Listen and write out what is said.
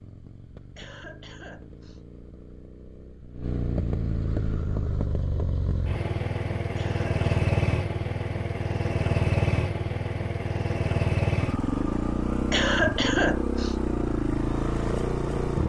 (no speech)